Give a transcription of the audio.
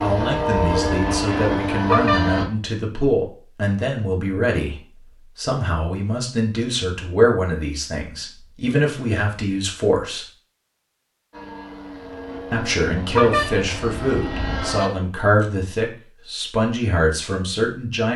I'll lengthen these leads so that we can run them out into the pool, and then we'll be ready. Somehow we must induce her to wear one of these things, even if we have to use force. Capture and kill fish for food. Saw them carve the thick, spongy hearts from certain giant